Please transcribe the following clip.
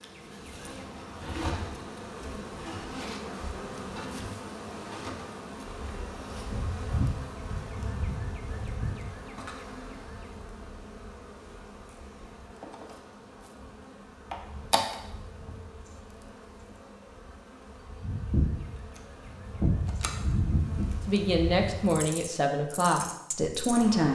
Begin next morning at 7 o'clock. At 20 times.